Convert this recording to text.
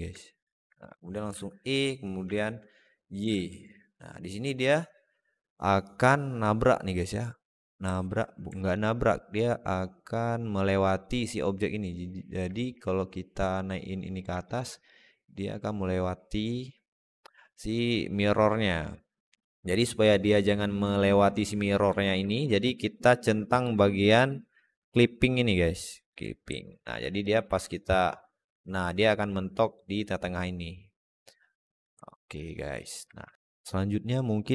guys. Nah, kemudian langsung E, kemudian Y. Nah, di sini dia akan nabrak nih guys ya. Nggak nabrak, dia akan melewati si objek ini. Jadi kalau kita naikin ini ke atas, dia akan melewati si mirrornya. Jadi supaya dia jangan melewati si mirrornya ini, jadi kita centang bagian clipping ini guys, clipping. Nah, jadi dia pas kita, nah dia akan mentok di tengah ini. Oke guys. Nah, selanjutnya mungkin